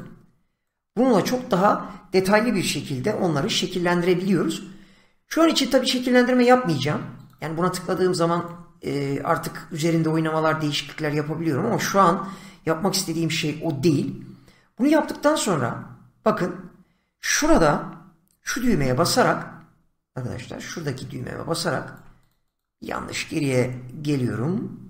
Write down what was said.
Bununla çok daha detaylı bir şekilde onları şekillendirebiliyoruz. Şu an için tabii şekillendirme yapmayacağım. Yani buna tıkladığım zaman artık üzerinde oynamalar, değişiklikler yapabiliyorum ama şu an yapmak istediğim şey o değil. Bunu yaptıktan sonra bakın şurada şu düğmeye basarak arkadaşlar şuradaki düğmeye basarak yanlış geriye geliyorum.